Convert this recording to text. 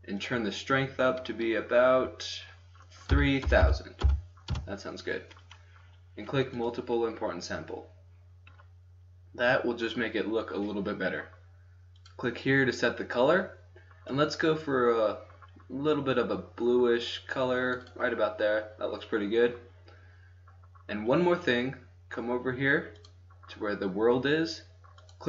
and turn the strength up to be about 3,000. That sounds good. And click multiple important sample. That will just make it look a little bit better. Click here to set the color, and let's go for a little bit of a bluish color right about there. That looks pretty good. And one more thing, come over here to where the world is.